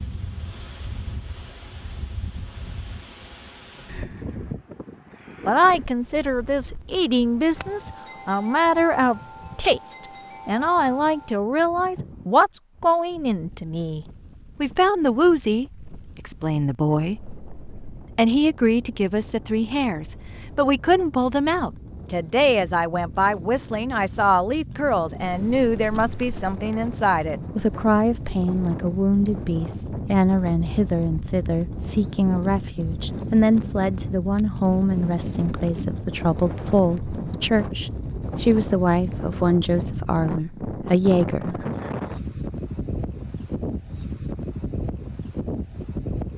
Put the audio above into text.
But I consider this eating business a matter of taste, and I like to realize what's going into me. We found the woozy, explained the boy, and he agreed to give us the 3 hairs, but we couldn't pull them out. Today as I went by whistling, I saw a leaf curled and knew there must be something inside it. With a cry of pain like a wounded beast, Anna ran hither and thither, seeking a refuge, and then fled to the one home and resting place of the troubled soul, the church. She was the wife of one Joseph Arler, a Jaeger.